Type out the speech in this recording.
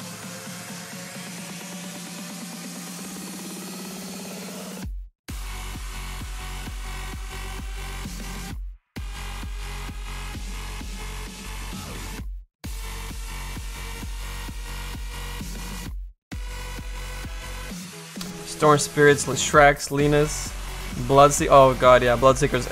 Storm Spirits, Shrax, Linas, Bloodseeker. Oh god, yeah, Bloodseeker's